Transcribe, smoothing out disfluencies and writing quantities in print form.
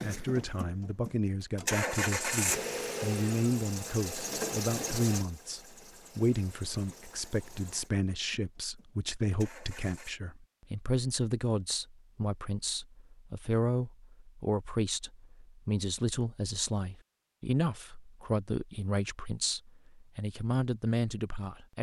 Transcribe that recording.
After a time, the buccaneers got back to their fleet and remained on the coast about 3 months, waiting for some expected Spanish ships which they hoped to capture. In presence of the gods, my prince, a pharaoh or a priest means as little as a slave. Enough, cried the enraged prince, and he commanded the man to depart.